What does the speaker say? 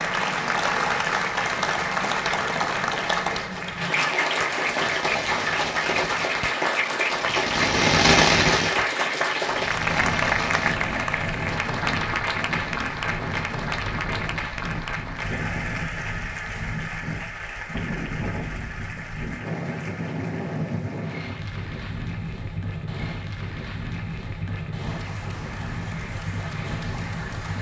(no speech)